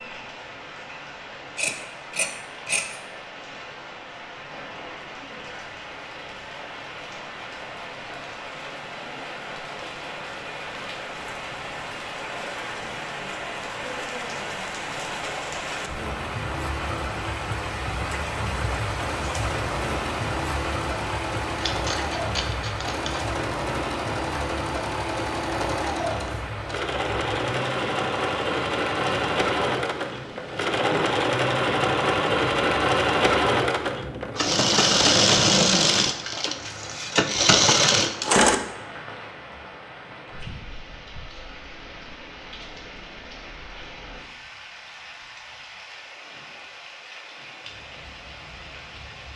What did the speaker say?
(no speech)